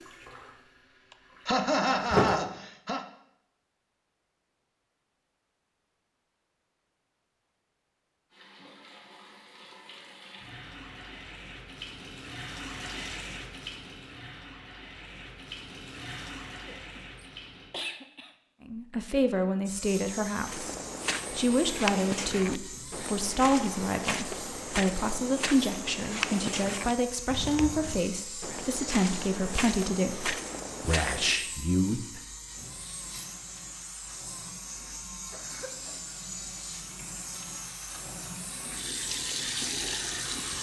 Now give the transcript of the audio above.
A favor when they stayed at her house. She wished rather to forestall his arrival by a process of conjecture, and to judge by the expression of her face, this attempt gave her plenty to do. Rash youth.